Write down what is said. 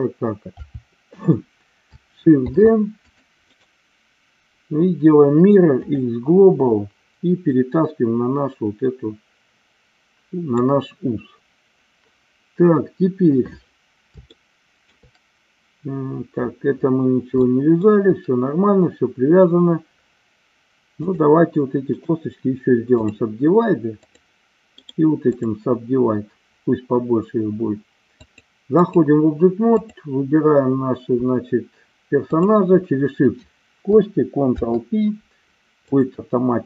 Вот так вот. Shift-D. И делаем Mirror X Global. И перетаскиваем на нашу вот эту, на наш ус. Так, теперь. Так, это мы ничего не вязали. Все нормально, все привязано. Ну, давайте вот эти косточки еще сделаем Subdivide. И вот этим Subdivide. Пусть побольше их будет. Заходим в Object Mode. Выбираем наши, значит, персонажа. Через Shift кости, Ctrl-P. Будет автоматически.